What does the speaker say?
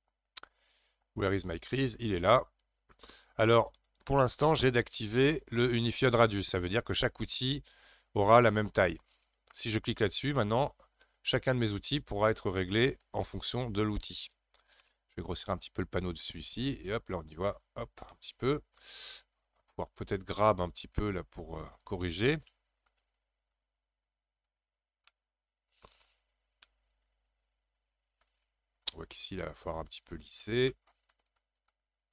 Where is my crease? Il est là. Alors, pour l'instant, j'ai d'activer le Unified Radius. Ça veut dire que chaque outil aura la même taille. Si je clique là-dessus, maintenant, chacun de mes outils pourra être réglé en fonction de l'outil. Je vais grossir un petit peu le panneau de celui-ci. Et hop, là, on y voit, hop, un petit peu. On va pouvoir peut-être grab un petit peu là pour corriger. On voit qu'ici, il va falloir un petit peu lisser.